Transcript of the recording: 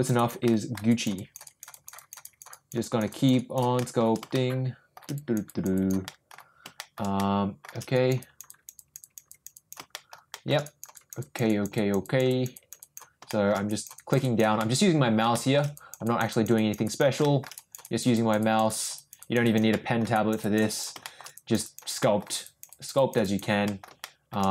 enough is Gucci. Just gonna keep on sculpting. Okay. Yep. Okay. So I'm just clicking down. I'm just using my mouse here. I'm not actually doing anything special. Just using my mouse. You don't even need a pen tablet for this. Just sculpt as you can.